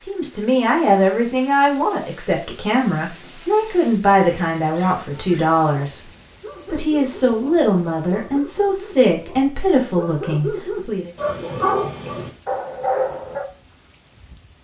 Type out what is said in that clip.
Seems to me I have everything I want except a camera, and I couldn't buy the kind I want for $2. But he is so little, Mother, and so sick and pitiful looking, pleaded.